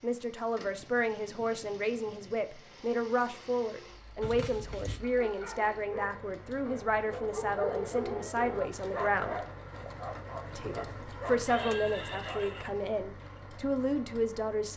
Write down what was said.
Mr. Tulliver, spurring his horse and raising his whip, made a rush forward, and Wakem's horse, rearing and staggering backward, threw his rider from the saddle and sent him sideways on the ground. For several minutes after he had come in, to allude to his daughter's